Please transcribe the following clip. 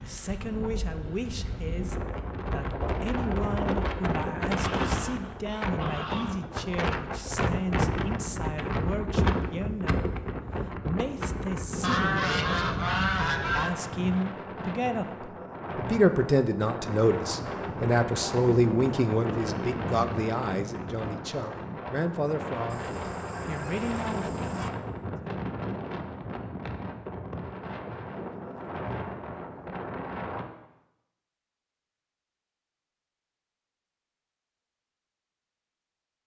Second wish I wish is that anyone whom I ask to sit down in my easy chair which stands inside a workshop yonder may stay sitting there while I ask him to get up. Peter pretended not to notice, and after slowly winking one of his big goggly eyes at Johnny Chuck, Grandfather Frog... "You ready now, Peter?"